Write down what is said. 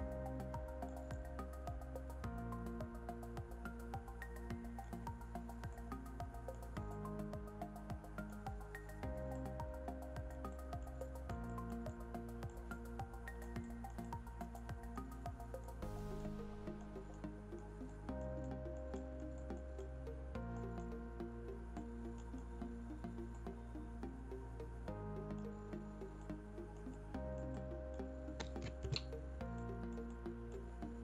(no speech)